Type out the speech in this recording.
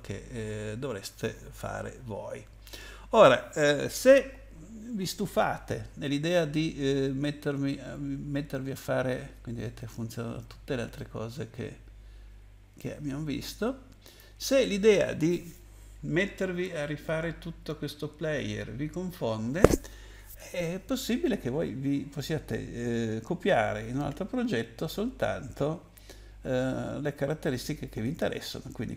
che dovreste fare voi. Ora, se vi stufate nell'idea di mettervi a fare, quindi vedete, funzionano tutte le altre cose che abbiamo visto, se l'idea di mettervi a rifare tutto questo player vi confonde, è possibile che voi vi possiate copiare in un altro progetto soltanto le caratteristiche che vi interessano, quindi